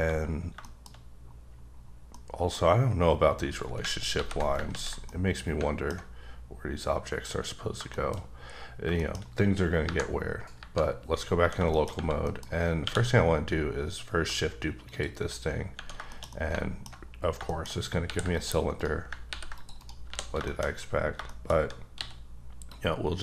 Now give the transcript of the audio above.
And also, I don't know about these relationship lines. It makes me wonder where these objects are supposed to go. You know, things are going to get weird. But let's go back into local mode. And the first thing I want to do is first shift duplicate this thing. And of course, it's going to give me a cylinder. What did I expect? But, you know, we'll